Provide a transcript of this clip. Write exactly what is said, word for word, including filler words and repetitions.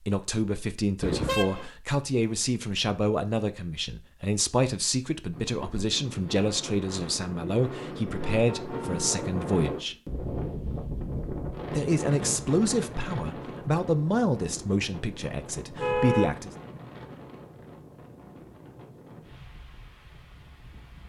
In October fifteen thirty-four, Cartier received from Chabot another commission, and in spite of secret but bitter opposition from jealous traders of Saint-Malo, he prepared for a second voyage. There is an explosive power about the mildest motion picture exit, be the actors